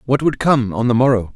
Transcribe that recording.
What would come on the morrow?